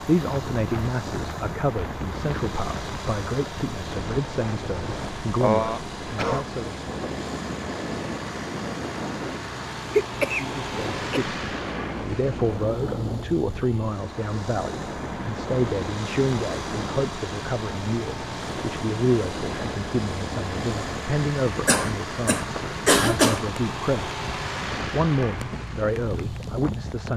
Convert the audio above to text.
These alternating masses are covered in the central part by a great thickness of red sandstone and granite, and also we therefore rode only 2 or 3 miles down the valley and stayed there the ensuing days in hopes of recovering yield, which the arroyo fish had been hidden in some ravine, handing over it on the sides, and over a deep crevice. One morning, very early, I witnessed the sun